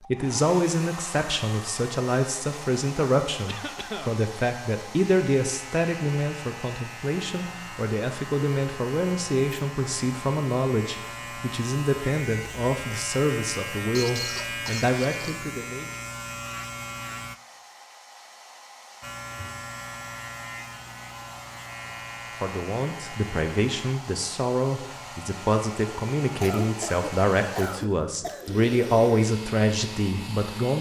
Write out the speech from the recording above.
It is always an exception if such a life suffers interruption from the fact that either the aesthetic demand for contemplation or the ethical demand for renunciation proceed from a knowledge which is independent of the service of the will and directed to the nature. For the want, the privation, the sorrow, is the positive communicating itself directly to us. Really always a tragedy, but gone